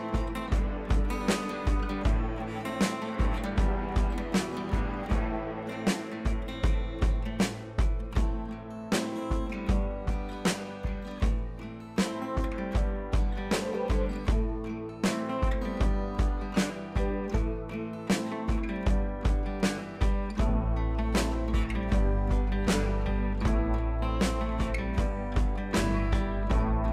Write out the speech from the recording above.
(no speech)